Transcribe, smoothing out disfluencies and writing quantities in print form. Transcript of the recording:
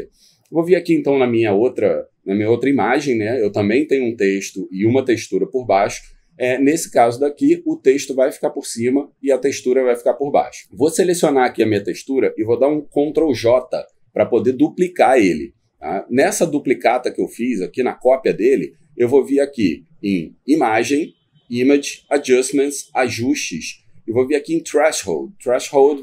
Vou vir aqui então na minha outra imagem, né? Eu também tenho um texto e uma textura por baixo. Nesse caso daqui, o texto vai ficar por cima e a textura vai ficar por baixo. Vou selecionar aqui a minha textura e vou dar um Ctrl J para poder duplicar ele. Tá? Nessa duplicata que eu fiz aqui na cópia dele, eu vou vir aqui em Imagem, Image, Adjustments, Ajustes, e vou vir aqui em Threshold. Threshold